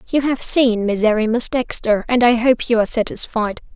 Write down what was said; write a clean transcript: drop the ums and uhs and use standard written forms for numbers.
You have seen Miserrimus Dexter, and I hope you are satisfied.